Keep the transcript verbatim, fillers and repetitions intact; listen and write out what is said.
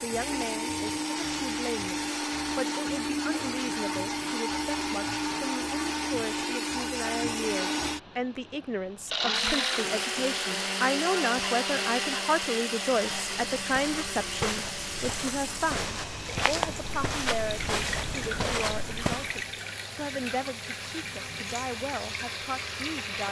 The young man is hitherto blameless, but it would be unreasonable to expect much from the immaturity of juvenile years and the ignorance of princely education. I know not whether I can heartily rejoice at the kind reception which you have found, or at the popularity to which you are exalted. To have endeavored to teach us to die well has taught you to die